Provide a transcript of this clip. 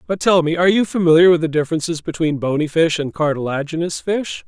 But tell me, are you familiar with the differences between bony fish and cartilaginous fish?